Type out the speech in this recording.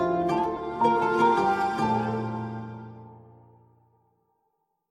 (no speech)